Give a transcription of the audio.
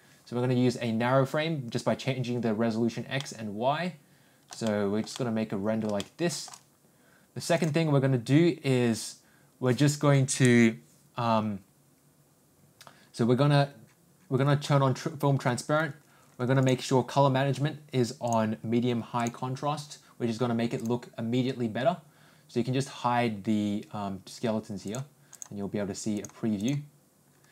So we're going to use a narrow frame just by changing the resolution X and Y. So we're just going to make a render like this. The second thing we're going to do is we're just going to we're gonna turn on film transparent. We're gonna make sure color management is on medium high contrast, which is gonna make it look immediately better. So you can just hide the skeletons here and you'll be able to see a preview.